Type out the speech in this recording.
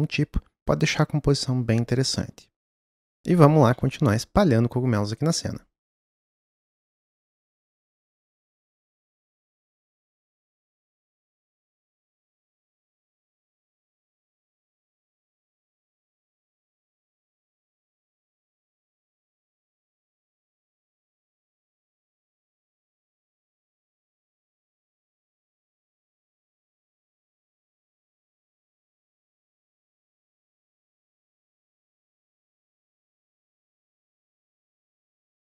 tipo, pode deixar a composição bem interessante. E vamos lá continuar espalhando cogumelos aqui na cena.